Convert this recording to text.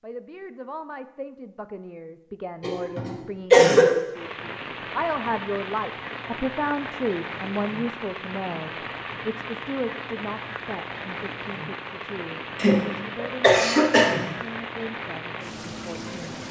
"By the beards of all my sainted buccaneers," began Morgan, springing into his seat, "I'll have your life." A profound truth, and one useful to know, which the Stuarts did not suspect in 1662, was converted on a glimpse of in 1614.